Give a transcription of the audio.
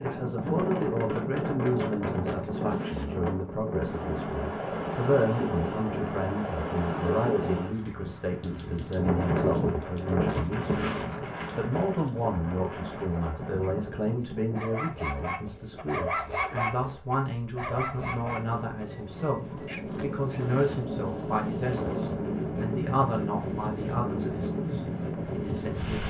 It has afforded the author great amusement and satisfaction during the progress of this work to learn from country friends and a variety of ludicrous statements concerning himself as Russian music, that more than one Yorkshire schoolmaster lays claim to being the original of Mr. Squeers. And thus one angel does not know another as himself, because he knows himself by his essence, and the other not by the other's essence, in his sensitive